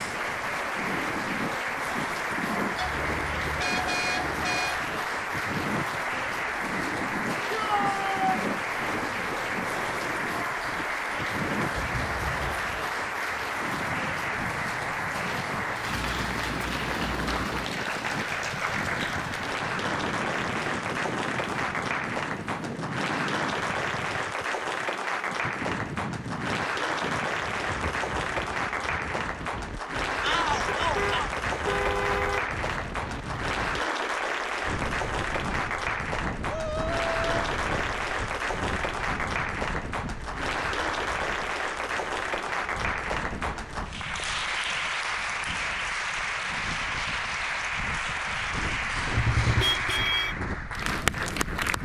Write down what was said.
(no speech)